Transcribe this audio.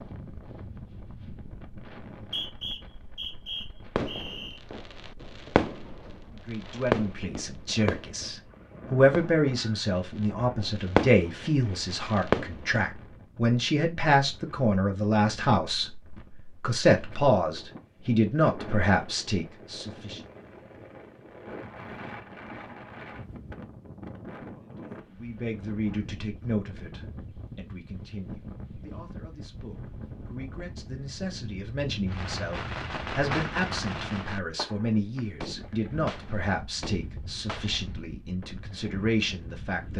Great dwelling place of Cherkis. Whoever buries himself in the opposite of day feels his heart contract. When she had passed the corner of the last house, Cosette paused. He did not perhaps take sufficient. We beg the reader to take note of it, and we continue. The author of this book, who regrets the necessity of mentioning himself, has been absent from Paris for many years. Did not perhaps take sufficiently into consideration the fact that